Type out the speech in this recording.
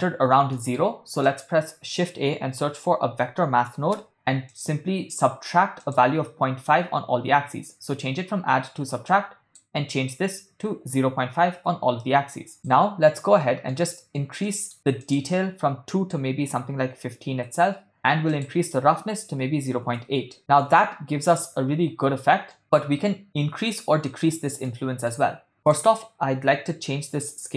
centered around 0. So let's press Shift A and search for a vector math node and simply subtract a value of 0.5 on all the axes. So change it from add to subtract and change this to 0.5 on all of the axes. Now let's go ahead and just increase the detail from 2 to maybe something like 15 itself, and we'll increase the roughness to maybe 0.8. Now that gives us a really good effect, but we can increase or decrease this influence as well. First off, I'd like to change this scale